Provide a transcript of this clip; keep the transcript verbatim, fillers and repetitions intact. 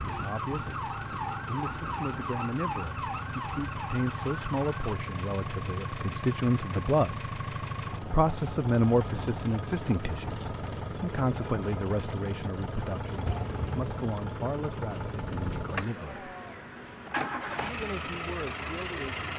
Ne yapıyorsun? In the system of the graminivora, each food contains so small a portion relatively of the constituents of the blood, the process of metamorphosis in existing tissues, and consequently the restoration or reproduction must go on far less rapidly than in the carnivora. Even if you were